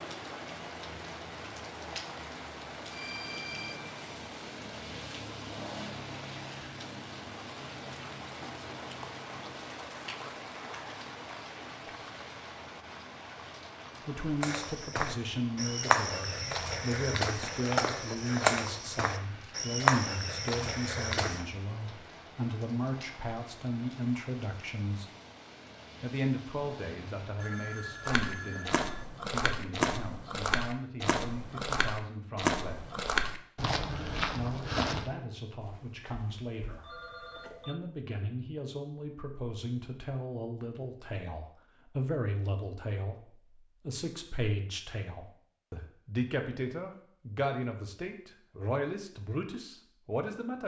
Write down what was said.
Between took a position near the door. Libby stood at Luigi's side. Roland stood beside Angelo, and the march passed on the introductions. At the end of 12 days, after having made a splendid dinner, he got into the house and found that he had only 50,000 francs left. Now, that is a thought which comes later. In the beginning, he is only proposing to tell a little tale, a very little tale, a 6-page tale. Decapitator, guardian of the state, royalist, Brutus, what is the matter?